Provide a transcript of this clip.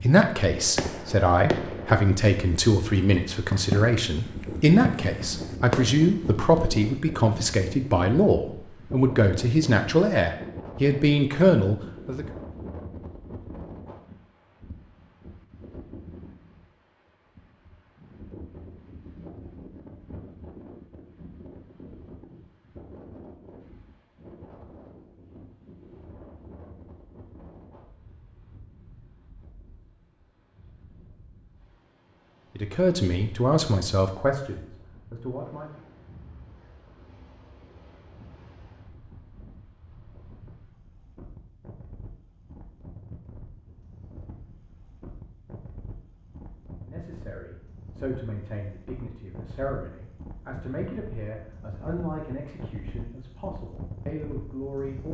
"In that case," said I, having taken 2 or 3 minutes for consideration, "in that case, I presume the property would be confiscated by law, and would go to his natural heir. He had been colonel of the..." It occurred to me to ask myself questions as to what might... necessary so to maintain the dignity of the ceremony as to make it appear as unlike an execution as possible. A halo of glory